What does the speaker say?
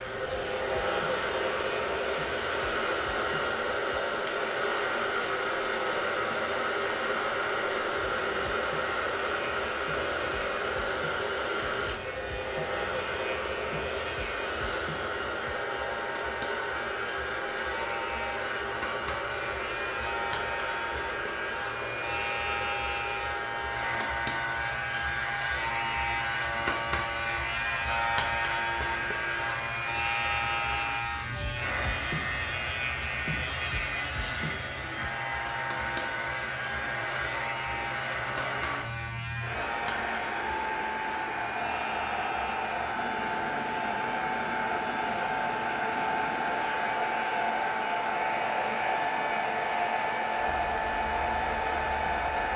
(no speech)